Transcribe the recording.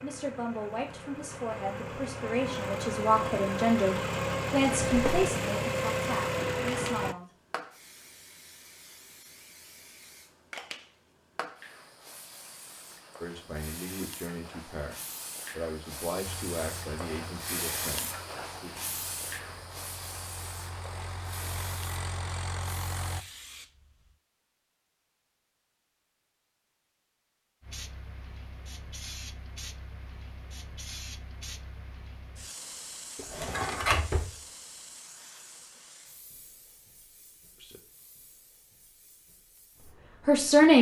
Mr. Bumble wiped from his forehead the perspiration which his walk had engendered, glanced complacently at the top tap, and smiled. First by an immediate journey to Paris, but I was obliged to act by the agency of a friend. Her surname